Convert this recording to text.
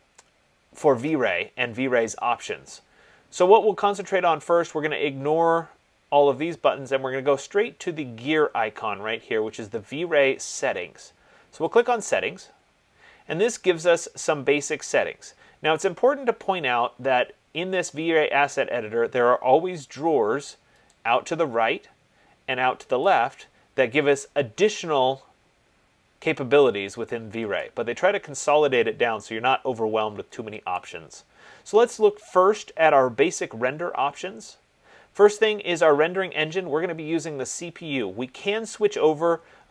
for V-Ray and V-Ray's options. So what we'll concentrate on first, we're going to ignore all of these buttons and we're going to go straight to the gear icon right here, which is the V-Ray settings. So we'll click on settings, and this gives us some basic settings. Now it's important to point out that in this V-Ray asset editor, there are always drawers out to the right and out to the left that give us additional capabilities within V-Ray, but they try to consolidate it down so you're not overwhelmed with too many options. So let's look first at our basic render options. First thing is our rendering engine. We're going to be using the CPU. We can switch over